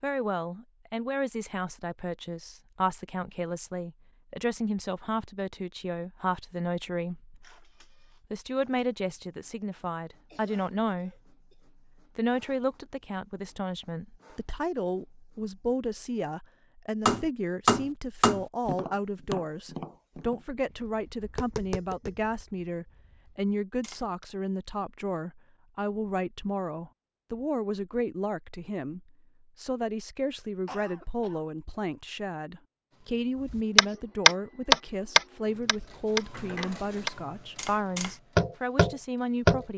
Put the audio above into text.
"Very well. And where is this house that I purchase?" asked the Count carelessly, addressing himself half to Bertuccio, half to the notary. The steward made a gesture that signified, "I do not know." The notary looked at the Count with astonishment. The title was Boadicea, and the figure seemed to fill all out of doors. "Don't forget to write to the company about the gas meter, and your good socks are in the top drawer. I will write tomorrow." The war was a great lark to him, so that he scarcely regretted polo and planked shad. Katy would meet him at the door with a kiss flavoured with cold cream and butterscotch. "Byron's, for I wish to see my new property